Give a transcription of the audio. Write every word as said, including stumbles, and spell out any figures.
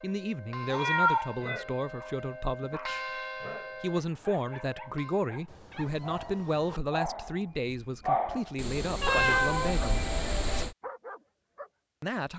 In the evening there was another trouble in store for Fyodor Pavlovitch. He was informed that Grigori, who had not been well for the last three days, was completely laid up by his lumbago. That